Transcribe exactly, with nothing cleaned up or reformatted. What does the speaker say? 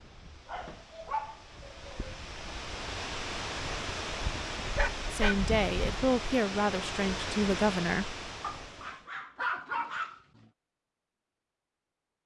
Same day, it will appear rather strange to the governor.